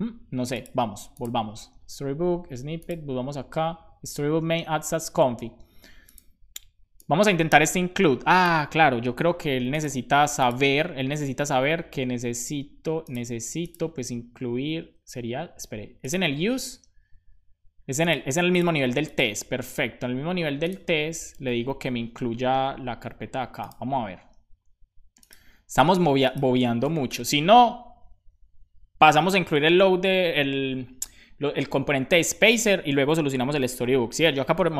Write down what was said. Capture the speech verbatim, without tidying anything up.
¿Mm? No sé, vamos, volvamos. Storybook, snippet, volvamos acá. Storybook main add stats config. Vamos a intentar este include. Ah, claro, yo creo que él necesita saber, él necesita saber que necesito, necesito pues incluir, sería, espere, ¿es en el use? Es en el, es en el mismo nivel del test, perfecto. En el mismo nivel del test le digo que me incluya la carpeta de acá. Vamos a ver. Estamos bobeando mucho. Si no, pasamos a incluir el load de, el, el componente de Spacer y luego solucionamos el storybook. Sí, yo acá por,